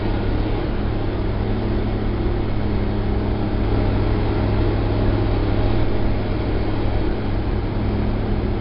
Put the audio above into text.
(no speech)